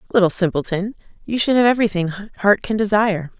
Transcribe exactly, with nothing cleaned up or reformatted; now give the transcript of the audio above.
Little simpleton, you should have everything heart can desire.